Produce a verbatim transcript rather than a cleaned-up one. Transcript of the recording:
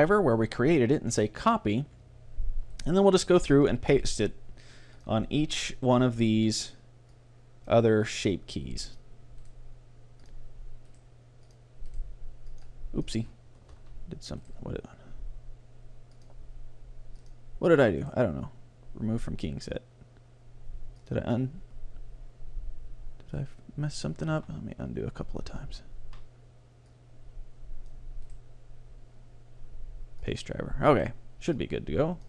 where we created it and say copy, and then we'll just go through and paste it on each one of these other shape keys. Oopsie, did something. What did, what did I do? I don't know. Remove from keying set. Did I un? Did I mess something up? Let me undo a couple of times. Paste driver. Okay, should be good to go.